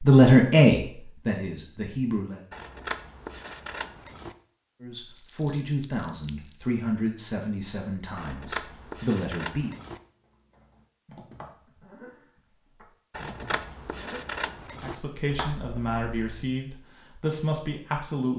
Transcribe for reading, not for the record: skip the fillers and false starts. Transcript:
The letter A, that is, the Hebrew letters 42,377 times. The letter B. Explication of the matter be received. This must be absolutely